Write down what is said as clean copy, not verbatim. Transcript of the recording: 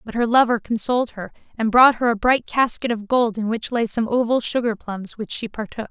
but her lover consoled her, and brought her a bright casket of gold in which lay some oval sugar plums which she partook.